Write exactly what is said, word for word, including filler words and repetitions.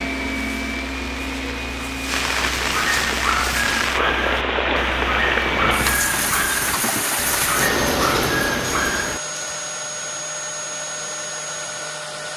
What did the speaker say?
(no speech)